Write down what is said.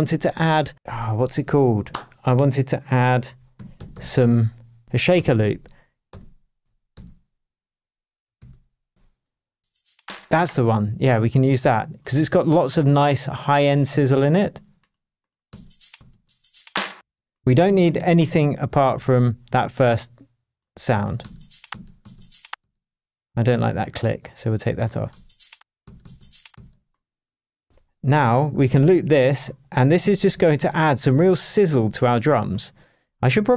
wanted to add, what's it called? I wanted to add a shaker loop. That's the one. Yeah, we can use that because it's got lots of nice high-end sizzle in it. We don't need anything apart from that first sound. I don't like that click, so we'll take that off. Now we can loop this, and this is just going to add some real sizzle to our drums. I should probably